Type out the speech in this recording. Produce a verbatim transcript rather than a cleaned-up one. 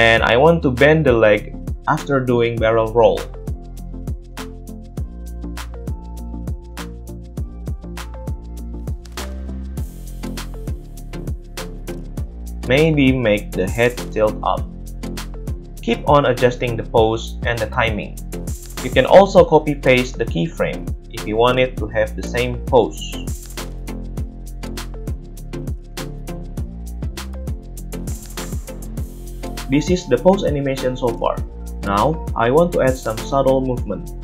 and I want to bend the leg after doing barrel roll. Maybe make the head tilt up. Keep on adjusting the pose and the timing. You can also copy-paste the keyframe if you want it to have the same pose. This is the pose animation so far. Now, I want to add some subtle movement.